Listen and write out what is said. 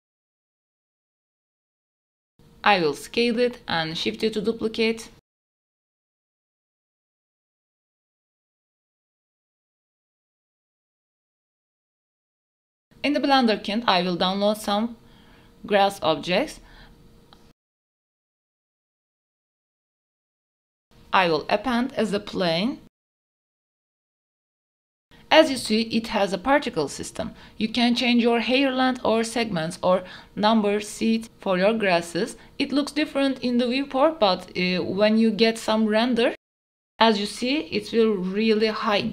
I will scale it and shift it to duplicate. In the Blender kit, I will download some grass objects. I will append as a plane. As you see, it has a particle system. You can change your hair length or segments or number seed for your grasses. It looks different in the viewport, but when you get some render, as you see, it will really hide